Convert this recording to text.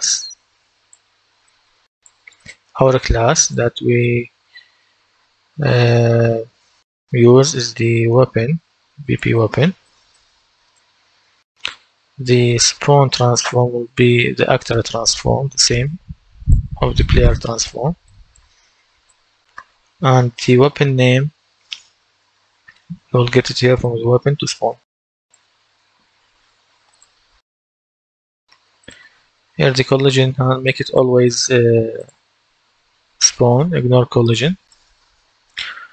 Our class that we use is the weapon, BP weapon. The spawn transform will be the actor transform, the same of the player transform, and the weapon name you'll get it here from the weapon to spawn. Here the collision, make it always spawn, ignore collision.